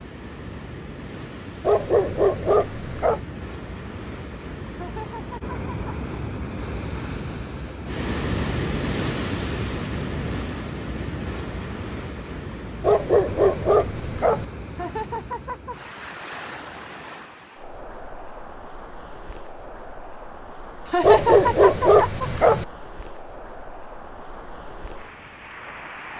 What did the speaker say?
(no speech)